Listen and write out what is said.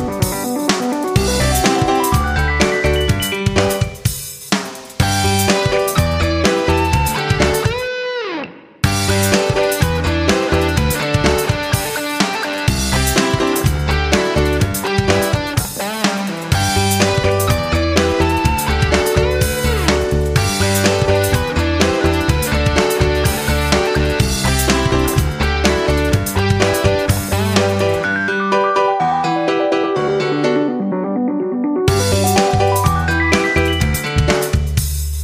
(no speech)